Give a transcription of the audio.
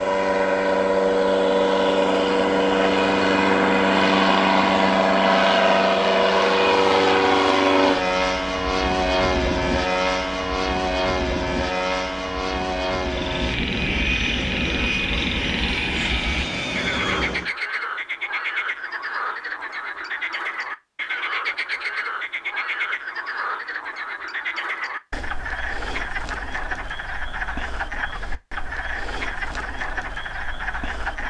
(no speech)